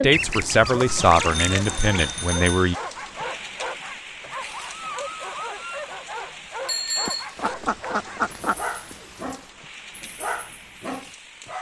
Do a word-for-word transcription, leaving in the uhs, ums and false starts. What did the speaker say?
States were severally sovereign and independent when they were